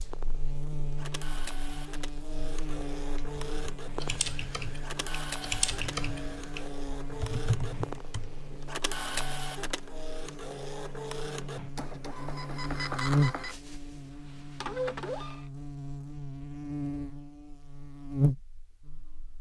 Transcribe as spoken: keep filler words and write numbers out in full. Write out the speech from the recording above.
(no speech)